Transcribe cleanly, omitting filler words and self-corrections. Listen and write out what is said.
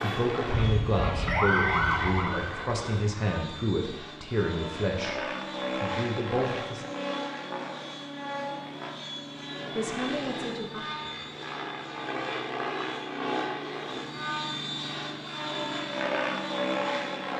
He broke a pane of glass and rolled it in the room, like thrusting his hand through it, tearing the flesh. He drew the bolt of his... Weshalb erzählte